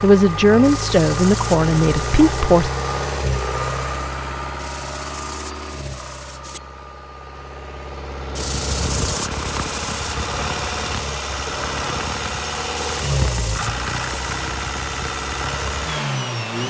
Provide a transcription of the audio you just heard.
There was a German stove in the corner made of pink porcelain.